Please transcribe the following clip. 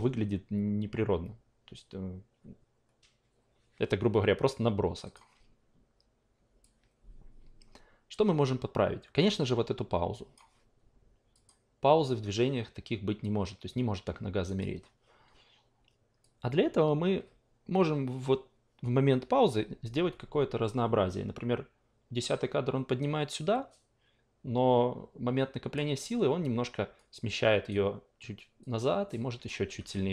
выглядит неприродно. То есть это, грубо говоря, просто набросок. Что мы можем подправить? Конечно же, вот эту паузу. Паузы в движениях таких быть не может. То есть не может так нога замереть. А для этого мы можем вот в момент паузы сделать какое-то разнообразие. Например, 10-й кадр он поднимает сюда, но момент накопления силы он немножко смещает ее чуть назад и может еще чуть сильнее